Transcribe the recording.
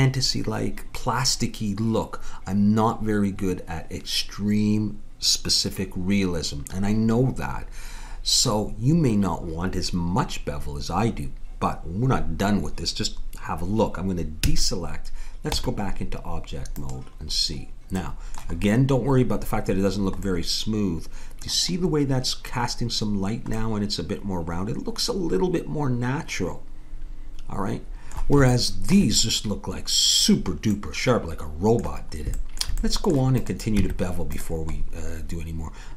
fantasy-like, plasticky look. I'm not very good at extreme specific realism, and I know that. So you may not want as much bevel as I do, but we're not done with this. Just have a look. I'm going to deselect. Let's go back into object mode and see. Now, again, don't worry about the fact that it doesn't look very smooth. Do you see the way that's casting some light now and it's a bit more rounded? It looks a little bit more natural. All right. Whereas these just look like super duper sharp, like a robot did it. Let's go on and continue to bevel before we do any more.